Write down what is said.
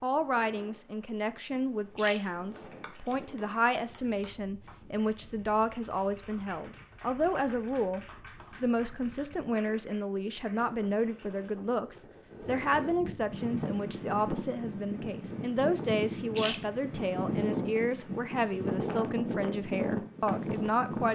All writings in connection with greyhounds point to the high estimation in which the dog has always been held. Although, as a rule, the most consistent winners in the leash have not been noted for their good looks, there have been exceptions in which the opposite has been the case. In those days he wore a feathered tail, and his ears were heavy with a silken fringe of hair. Dog, if not quite